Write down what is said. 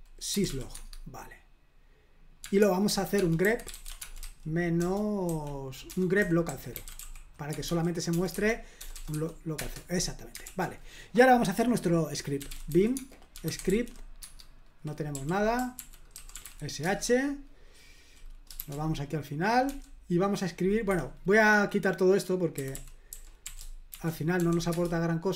syslog, vale. Y lo vamos a hacer un grep menos un grep local 0, para que solamente se muestre un local 0, exactamente, vale. Y ahora vamos a hacer nuestro script, bin script, no tenemos nada, sh, nos vamos aquí al final y vamos a escribir, bueno, voy a quitar todo esto porque al final no nos aporta gran cosa.